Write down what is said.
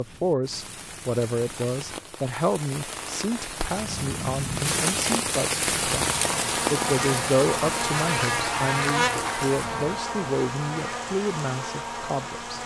The force, whatever it was, that held me seemed to pass me on an empty flight. It was as though up to my hips I moved through a closely woven yet fluid mass of cobwebs.